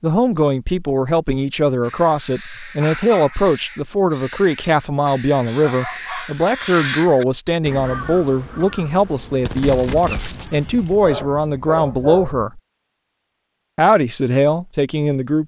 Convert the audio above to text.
The homegoing people were helping each other across it, and as Hale approached the ford of a creek half a mile beyond the river, a black-haired girl was standing on a boulder looking helplessly at the yellow water, and 2 boys were on the ground below her. "Howdy," said Hale, taking in the group